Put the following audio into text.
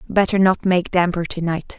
Better not make damper tonight.